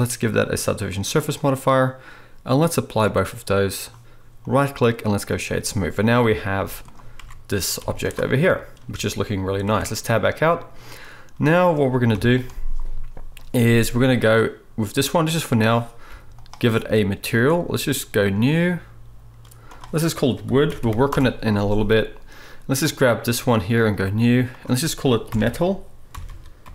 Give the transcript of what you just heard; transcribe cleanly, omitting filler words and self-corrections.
Let's give that a subdivision surface modifier, and let's apply both of those. Right click and let's go shade smooth. And now we have this object over here, which is looking really nice. Let's tab back out. Now what we're going to do is we're going to go with this one, just for now, give it a material. Let's just go new. This is called wood. We'll work on it in a little bit. Let's just grab this one here and go new. And let's just call it metal.